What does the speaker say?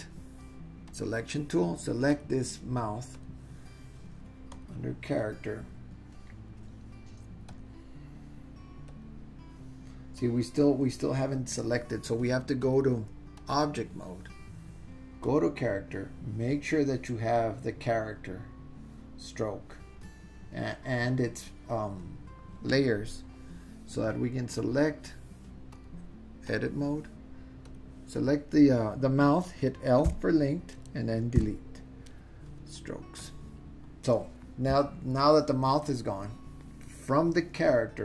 Selection tool, select this mouth under character. See, we still haven't selected, so we have to go to object mode, go to character, make sure that you have the character stroke and its layers, so that we can select edit mode, select the mouth, hit L for linked, and then delete strokes. So now that the mouth is gone, from the character